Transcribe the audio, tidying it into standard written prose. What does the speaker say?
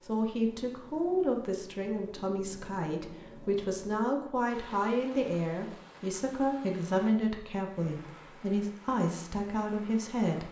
So he took hold of the string of Tommy's kite, which was now quite high in the air. Issachar examined it carefully, and his eyes stuck out of his head.